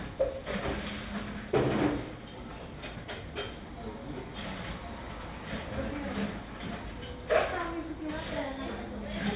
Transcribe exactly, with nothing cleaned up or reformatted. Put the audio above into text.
(no speech)